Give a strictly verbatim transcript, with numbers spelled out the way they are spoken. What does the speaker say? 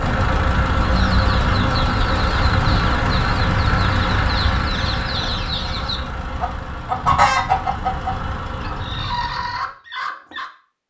(no speech)